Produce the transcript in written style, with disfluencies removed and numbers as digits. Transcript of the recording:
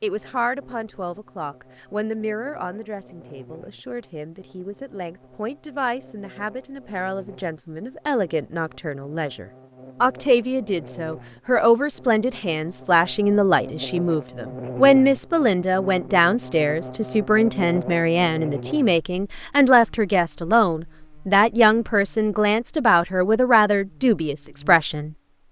It was hard upon 12 o'clock when the mirror on the dressing-table assured him that he was at length point device in the habit and apparel of a gentleman of elegant nocturnal leisure. Octavia did so, her over-splendid hands flashing in the light as she moved them. When Miss Belinda went downstairs to superintend Marianne in the tea-making and left her guest alone, that young person glanced about her with a rather dubious expression.